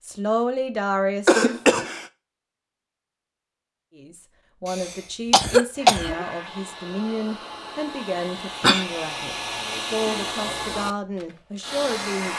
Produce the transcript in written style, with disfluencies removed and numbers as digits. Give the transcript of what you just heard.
Slowly, Darius is one of the chief insignia of his dominion and began to finger at it. Crawled across the garden, assuredly